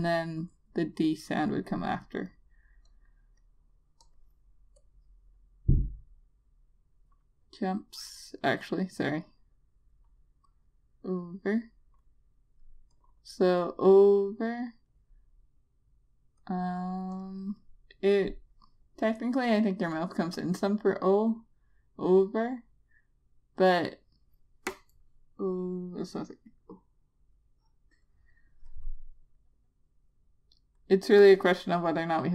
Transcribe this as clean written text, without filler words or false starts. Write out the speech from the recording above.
And then the D sound would come after. Jumps, actually, sorry. Over. So over. Technically I think their mouth comes in some for O, over, but this sounds like it's really a question of whether or not we